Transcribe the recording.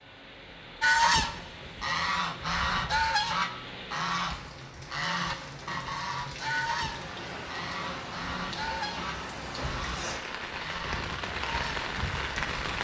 (no speech)